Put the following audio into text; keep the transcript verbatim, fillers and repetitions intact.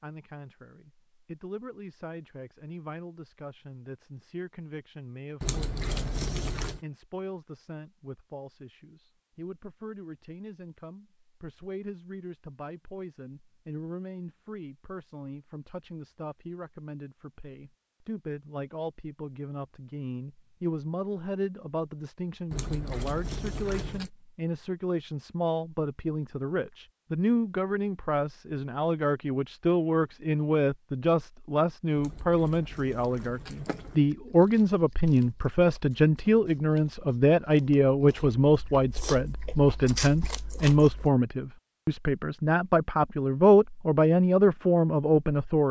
On the contrary, it deliberately sidetracks any vital discussion that sincere conviction may afford and spoils the scent with false issues. He would prefer to retain his income, persuade his readers to buy poison, and remain free, personally, from touching the stuff he recommended for pay. Stupid, like all people given up to gain, he was muddle-headed about the distinction between a large circulation and a circulation small but appealing to the rich. The new governing press is an oligarchy which still works in with the just less new parliamentary oligarchy. The organs of opinion professed a genteel ignorance of that idea which was most widespread, most intense, and most formative. Newspapers, not by popular vote or by any other form of open authority,